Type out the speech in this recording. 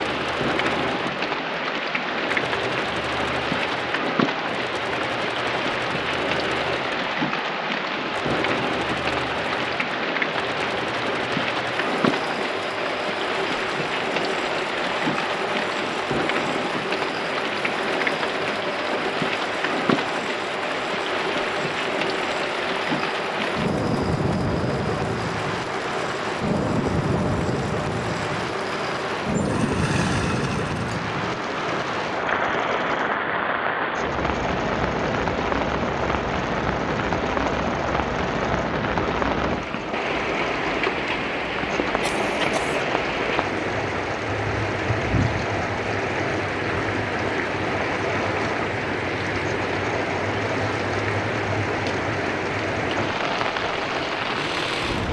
(no speech)